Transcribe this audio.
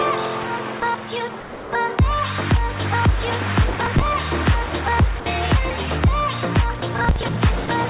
(no speech)